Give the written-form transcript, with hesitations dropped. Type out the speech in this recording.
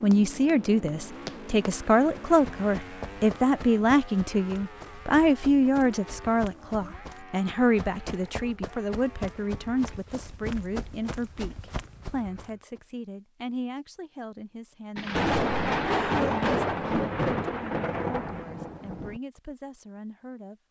When you see her do this, take a scarlet cloak, or, if that be lacking to you, buy a few yards of scarlet cloth, and hurry back to the tree before the woodpecker returns with the spring root in her beak." His plans had succeeded, and he actually held in his hand the and bring its possessor unheard of